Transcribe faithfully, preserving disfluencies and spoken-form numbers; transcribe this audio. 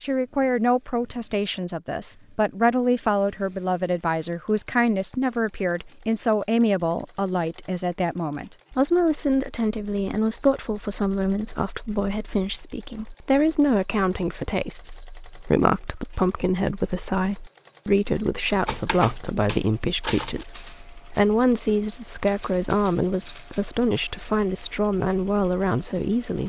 She required no protestations of this, but readily followed her beloved adviser, whose kindness never appeared in so amiable a light as at that moment. Ozma listened attentively and was thoughtful for some moments after the boy had finished speaking. "There is no accounting for tastes," remarked the Pumpkinhead with a sigh, greeted with shouts of laughter by the impish creatures. And one seized the Scarecrow's arm and was astonished to find the straw man whirl around so easily.